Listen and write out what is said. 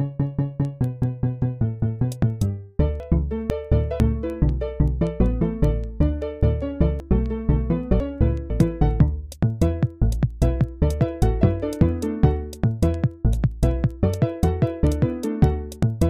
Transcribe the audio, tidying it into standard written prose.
(no speech)